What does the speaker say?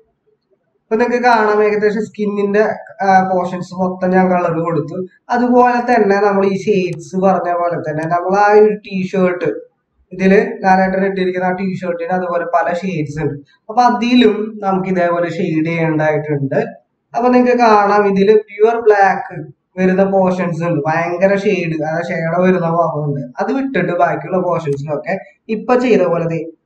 അപ്പൊ നിങ്ങൾക്ക് കാണാം ഏകദേശം സ്കിന്നിന്റെ പോർഷൻസ് മൊത്തം ഞാൻ കളർ കൊടുത്തു. അതുപോലെ തന്നെ നമ്മൾ ഈ ഷെയ്ഡ്സ് പറഞ്ഞ പോലെ തന്നെ നമ്മൾ ആ ഒരു ടീഷർട്ട് ഇതില് ലാലേട്ടൻ ഇട്ടിരിക്കുന്ന ആ ടീഷർട്ടിന് അതുപോലെ പല ഷെയ്ഡ്സ് ഉണ്ട്. അപ്പൊ അതിലും നമുക്ക് ഇതേപോലെ ഷെയ്ഡ് ചെയ്യേണ്ടതായിട്ടുണ്ട്. അപ്പൊ നിങ്ങൾക്ക് കാണാം ഇതില് പ്യുവർ ബ്ലാക്ക് വരുന്ന പോർഷൻസ് ഉണ്ട്, ഭയങ്കര ഷെയ്ഡ് വരുന്ന ഭാഗമുണ്ട്. അത് വിട്ടിട്ട് ബാക്കിയുള്ള പോർഷൻസിലൊക്കെ ഇപ്പൊ ചെയ്ത പോലെ